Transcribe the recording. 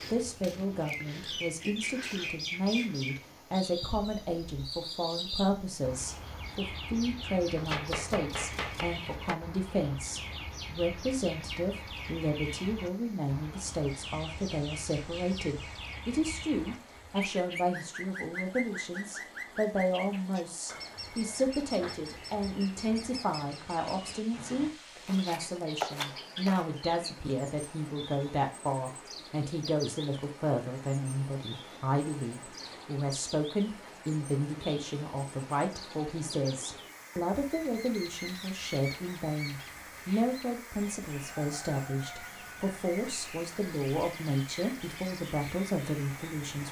This federal government was instituted mainly as a common agent for foreign purposes, for free trade among the states, and for common defense. Representative liberty will remain in the states after they are separated. It is true, as shown by history of all revolutions, that they are most precipitated and intensified by obstinacy and vacillation. Now it does appear that he will go that far, and he goes a little further than anybody, I believe, who has spoken in vindication of the right, for he says, "Blood of the revolution was shed in vain. No great principles were established, for force was the law of nature before the battles of the revolutions